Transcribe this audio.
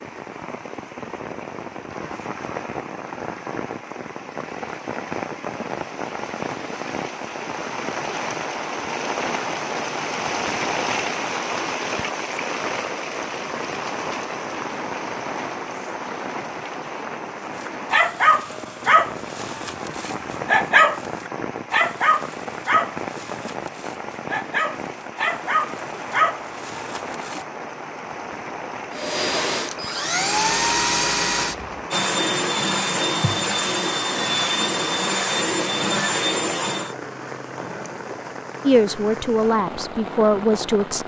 Years were to elapse before it was to extinct.